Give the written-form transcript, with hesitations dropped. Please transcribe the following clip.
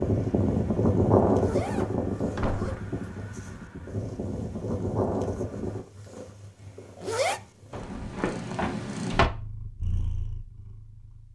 (no speech)